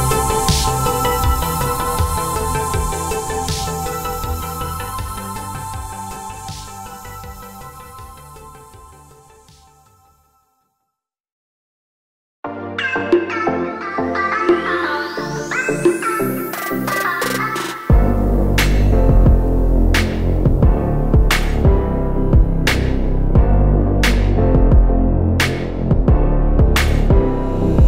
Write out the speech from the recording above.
(no speech)